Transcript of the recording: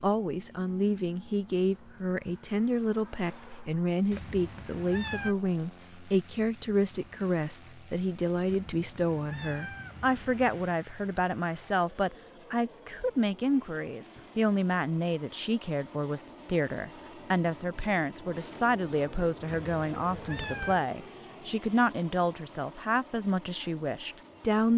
Always on leaving he gave her a tender little peck and ran his beak the length of her wing, a characteristic caress that he delighted to bestow on her. I forget what I've heard about it myself, but I could make inquiries. The only matinee that she cared for was the theater, and as her parents were decidedly opposed to her going often to the play, she could not indulge herself half as much as she wished. Down